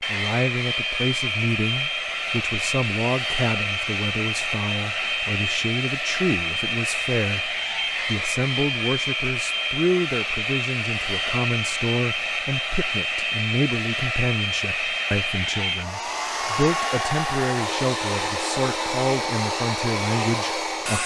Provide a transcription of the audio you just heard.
Arriving at the place of meeting, which was some log cabin if the weather was foul, or the shade of a tree if it was fair, the assembled worshippers threw their provisions into a common store and picnicked in neighborly companionship. Wife and children built a temporary shelter of the sort called in the frontier language